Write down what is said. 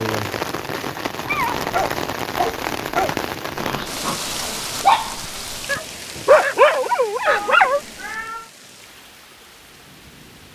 (no speech)